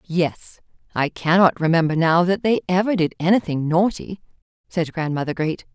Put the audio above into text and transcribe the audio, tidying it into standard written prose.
"Yes, I cannot remember now that they ever did anything naughty," said Grandmother Great.